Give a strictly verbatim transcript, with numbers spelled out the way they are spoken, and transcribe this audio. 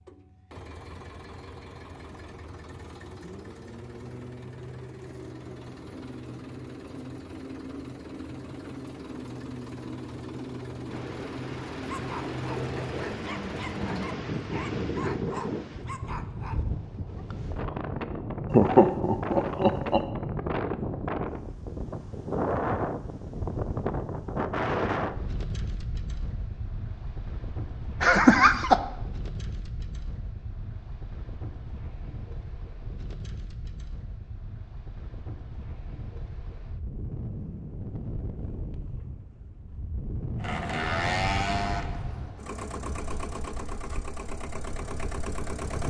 (no speech)